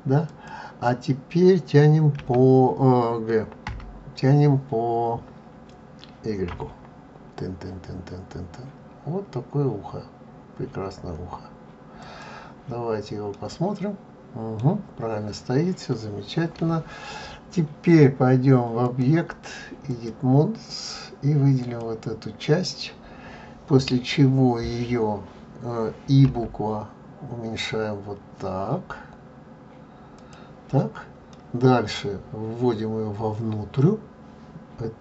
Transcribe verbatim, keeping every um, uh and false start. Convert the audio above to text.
Да? А теперь тянем по Г. Тянем по Y. Тын, тын, тын, тын, тын, тын. Вот такое ухо. Прекрасное ухо. Давайте его посмотрим. Угу, правильно стоит, все замечательно. Теперь пойдем в объект Edit Modes и выделим вот эту часть, после чего ее э, И буква уменьшаем вот так. Так. Дальше вводим ее вовнутрь.